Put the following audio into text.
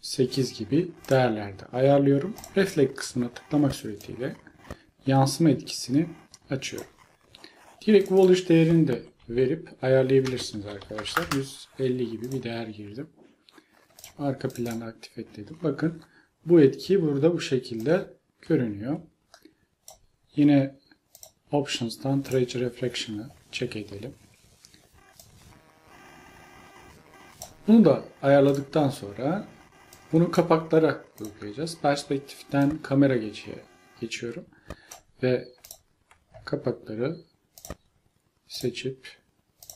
8 gibi değerlerde ayarlıyorum. Reflect kısmına tıklamak suretiyle yansıma etkisini açıyorum. Direkt voltage değerini de verip ayarlayabilirsiniz arkadaşlar. 150 gibi bir değer girdim. Şimdi arka planı aktif et dedim. Bakın bu etki burada bu şekilde görünüyor. Yine Options'tan Trace Reflection'ı check edelim. Bunu da ayarladıktan sonra bunu kapaklara uygulayacağız. Perspektiften kamera geçiyorum ve kapakları seçip